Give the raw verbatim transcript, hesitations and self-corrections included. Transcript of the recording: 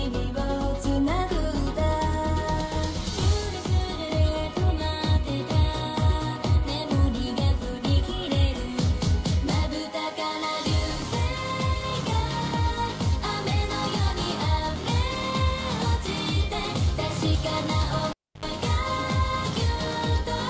(no speech)